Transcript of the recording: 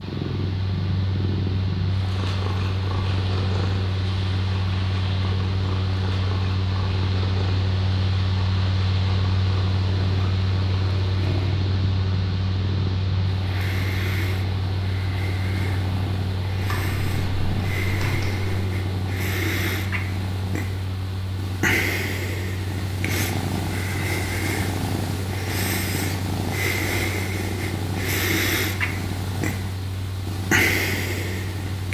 (no speech)